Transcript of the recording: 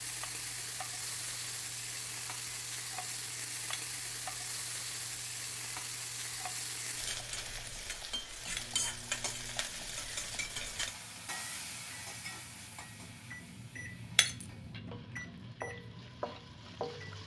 (no speech)